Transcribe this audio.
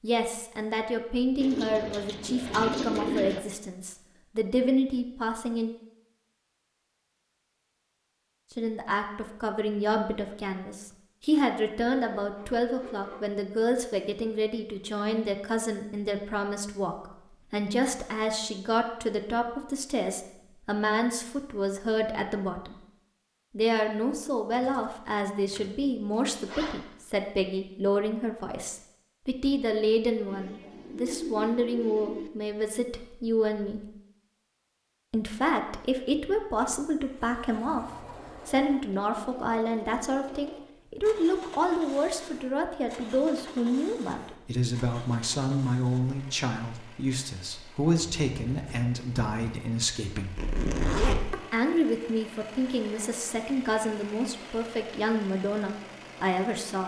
Yes, and that your painting her was the chief outcome of her existence, the divinity passing in the act of covering your bit of canvas. He had returned about 12 o'clock when the girls were getting ready to join their cousin in their promised walk, and just as she got to the top of the stairs, a man's foot was heard at the bottom. "They are no so well off as they should be, more's the pity," said Peggy, lowering her voice. "Pity the laden one. This wandering woe may visit you and me. In fact, if it were possible to pack him off, send him to Norfolk Island, that sort of thing, it would look all the worse for Dorothea to those who knew about it." "It is about my son, my only child, Eustace, who was taken and died in escaping." "Angry with me for thinking Mrs. Second Cousin the most perfect young Madonna I ever saw."